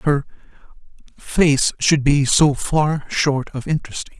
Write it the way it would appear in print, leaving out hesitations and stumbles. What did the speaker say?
Her face should be so far short of interesting.